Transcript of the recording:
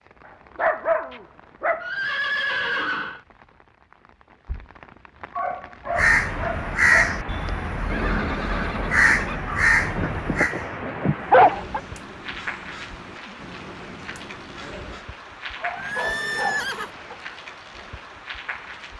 (no speech)